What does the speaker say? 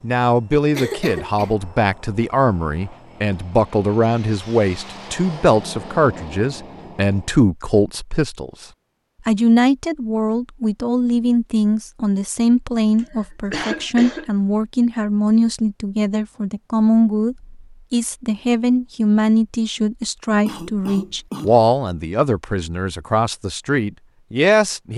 Now Billy the Kid hobbled back to the armory and buckled around his waist 2 belts of cartridges and 2 Colt's pistols. A united world with all living things on the same plane of perfection and working harmoniously together for the common good is the heaven humanity should strive to reach. Wall and the other prisoners across the street, yes,